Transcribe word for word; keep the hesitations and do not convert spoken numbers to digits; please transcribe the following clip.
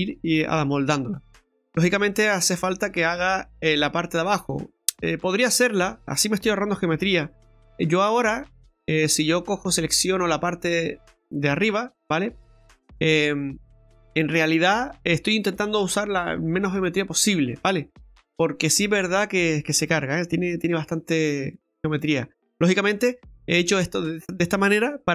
ir amoldándola. Lógicamente hace falta que haga eh, la parte de abajo. Eh, podría hacerla, así me estoy ahorrando geometría. Eh, yo ahora, eh, si yo cojo, selecciono la parte de arriba, ¿vale? Eh, en realidad estoy intentando usar la menos geometría posible, ¿vale? Porque sí es verdad que, que se carga, ¿eh? tiene, tiene bastante geometría. Lógicamente he hecho esto de, de esta manera para